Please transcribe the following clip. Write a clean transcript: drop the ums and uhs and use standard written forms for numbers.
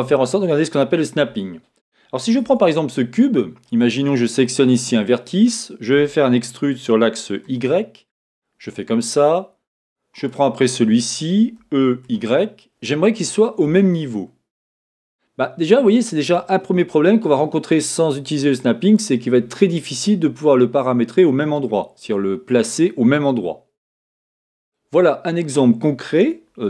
On va faire en sorte de regarder ce qu'on appelle le snapping. Alors si je prends par exemple ce cube, imaginons que je sélectionne ici un vertice, je vais faire un extrude sur l'axe Y, je fais comme ça, je prends après celui-ci, Y, j'aimerais qu'il soit au même niveau. Déjà, vous voyez, c'est déjà un premier problème qu'on va rencontrer sans utiliser le snapping, c'est qu'il va être très difficile de pouvoir le paramétrer au même endroit, c'est-à-dire le placer au même endroit. Voilà un exemple concret